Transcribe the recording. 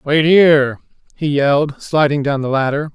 "Wait here," he yelled, sliding down the ladder.